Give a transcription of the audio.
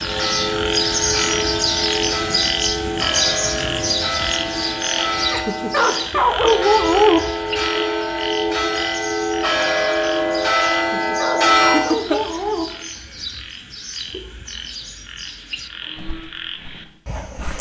(no speech)